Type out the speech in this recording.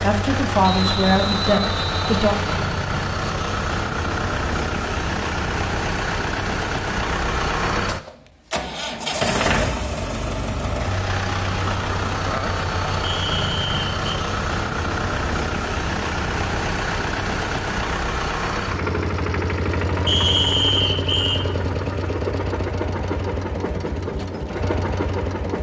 After the fathers were out of debt, the daughter.